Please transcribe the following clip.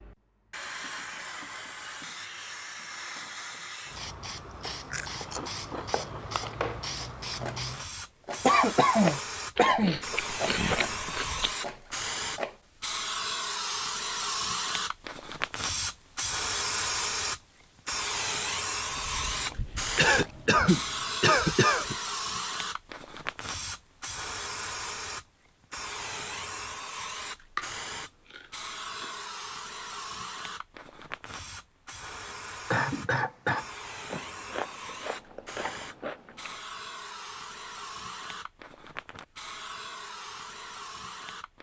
(no speech)